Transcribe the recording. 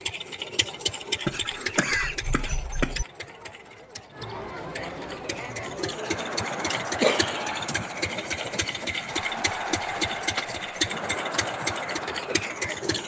(no speech)